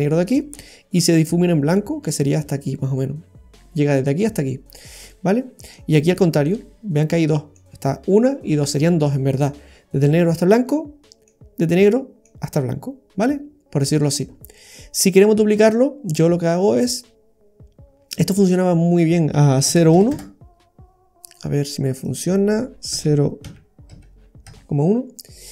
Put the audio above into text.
negro de aquí y se difumina en blanco, que sería hasta aquí más o menos. Llega desde aquí hasta aquí, ¿vale? Y aquí al contrario, vean que hay dos. Está una y dos, serían dos en verdad. Desde el negro hasta el blanco, desde negro hasta el blanco, ¿vale? Por decirlo así. Si queremos duplicarlo, yo lo que hago es... Esto funcionaba muy bien a 0,1. A ver si me funciona. 0,1.